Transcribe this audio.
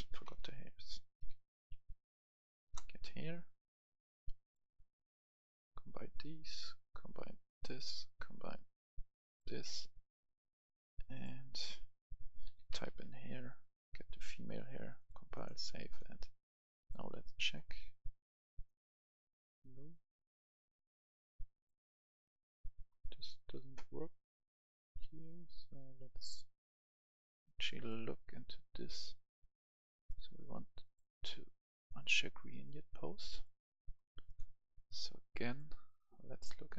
Forgot to get here. Combine these, combine this, and type in here, get the female here, compile, save, and now let's check. No, this doesn't work here, so let's actually look into this. So we want to uncheck re-init pose. So again, let's look